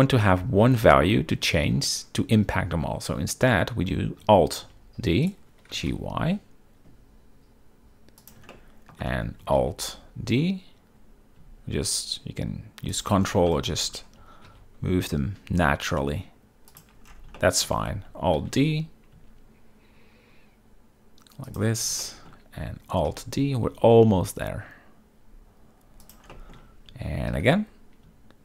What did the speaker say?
want to have one value to change to impact them all. So instead we do Alt-D, GY, and Alt-D. You can use Control or just move them naturally. That's fine. Alt-D, like this, and Alt-D. We're almost there. And again,